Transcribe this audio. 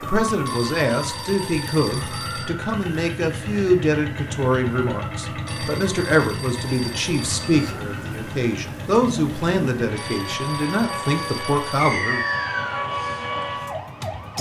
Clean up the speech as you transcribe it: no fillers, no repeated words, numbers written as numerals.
The President was asked, if he could, to come and make a few dedicatory remarks, but Mr. Everett was to be the chief speaker of the occasion. Those who planned the dedication did not think the poor cobbler